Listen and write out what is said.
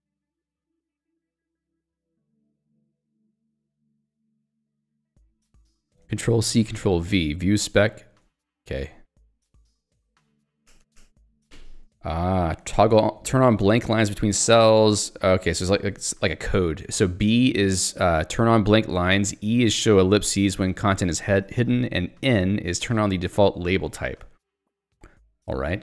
Control C, Control V, view spec. Okay. Toggle, turn on blank lines between cells. Okay, so it's like a code. So B is turn on blank lines. E is show ellipses when content is hidden, and N is turn on the default label type. All right.